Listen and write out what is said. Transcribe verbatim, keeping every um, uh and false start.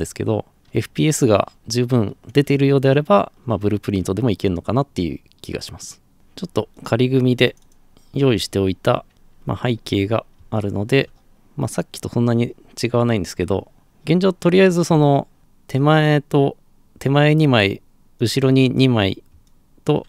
ですけど、エフピーエス が十分出ているようであれば、まあ、ブループリントでもいけるのかなっていう気がします。ちょっと仮組で用意しておいた、まあ、背景があるので、まあ、さっきとそんなに違わないんですけど、現状とりあえずその手前と手前にまい、後ろににまいと